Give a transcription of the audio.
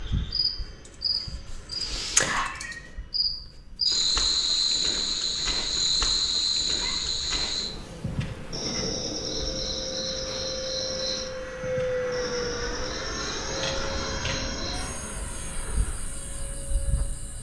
(no speech)